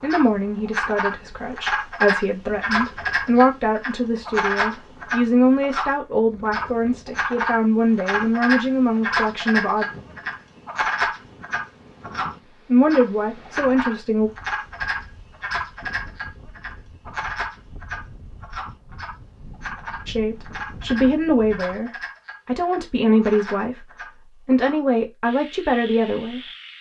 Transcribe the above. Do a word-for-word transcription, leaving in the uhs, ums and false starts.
In the morning he discarded his crutch, as he had threatened, and walked out into the studio, using only a stout old blackthorn stick he had found one day when rummaging among a collection of odd and wondered why so interesting a shape should be hidden away there. I don't want to be anybody's wife, and anyway, I liked you better the other way.